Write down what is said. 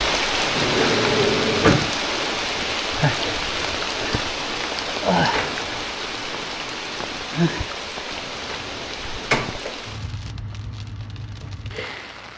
(no speech)